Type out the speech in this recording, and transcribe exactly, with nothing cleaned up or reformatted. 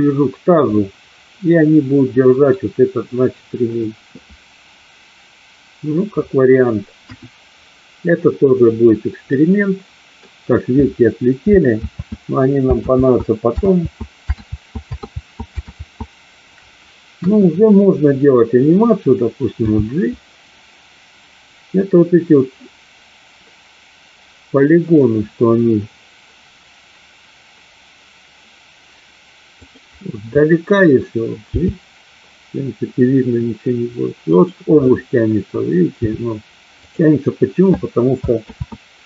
привяжу к тазу, и они будут держать вот этот, значит, ремень. Ну, как вариант. Это тоже будет эксперимент. Так, веки отлетели, но они нам понадобятся потом. Ну, уже можно делать анимацию, допустим, вот здесь. Это вот эти вот полигоны, что они далека, если вот, видите, в принципе, видно, ничего не будет. И вот обувь тянется, видите, ну, тянется почему? Потому что